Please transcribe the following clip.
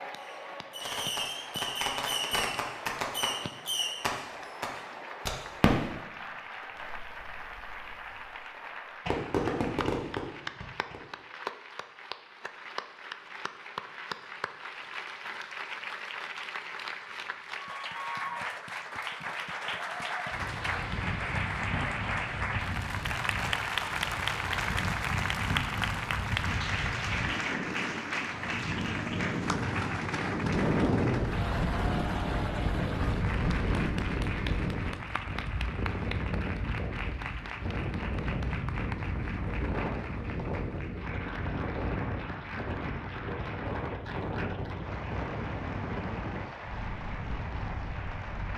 (no speech)